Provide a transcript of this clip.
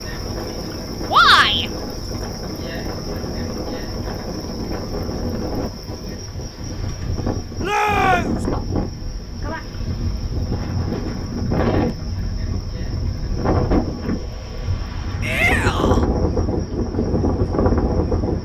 Why? Lose! Go back. Ew!